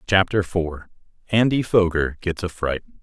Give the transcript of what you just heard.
Chapter 4. Andy Foger Gets a Fright.